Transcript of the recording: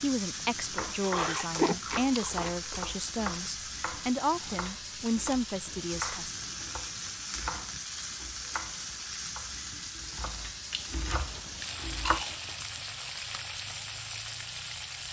He was an expert jewelry designer and a setter of precious stones, and often, when some fastidious